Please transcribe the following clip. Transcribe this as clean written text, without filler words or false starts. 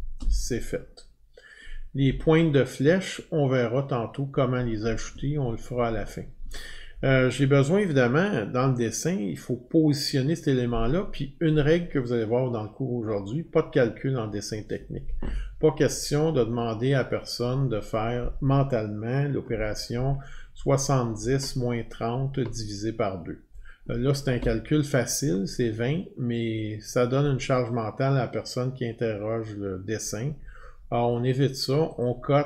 C'est fait. Les pointes de flèche, on verra tantôt comment les ajouter, on le fera à la fin. J'ai besoin, évidemment, dans le dessin, il faut positionner cet élément-là, puis une règle que vous allez voir dans le cours aujourd'hui, pas de calcul en dessin technique. Pas question de demander à personne de faire mentalement l'opération 70 moins 30 divisé par 2. Là, c'est un calcul facile, c'est 20, mais ça donne une charge mentale à la personne qui interroge le dessin. Alors, on évite ça, on cote